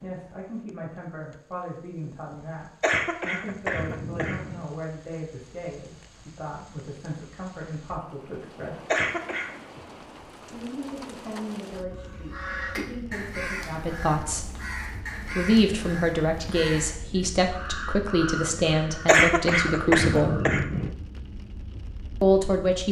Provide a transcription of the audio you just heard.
Yes, I can keep my temper. Father's reading taught me that. I consider it really don't know where the day of this day is, he thought, with a sense of comfort impossible to express. He was defending the village street, rapid thoughts. Relieved from her direct gaze, he stepped quickly to the stand and looked into the crucible, toward which he